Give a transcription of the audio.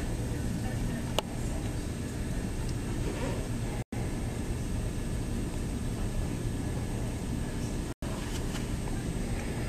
(no speech)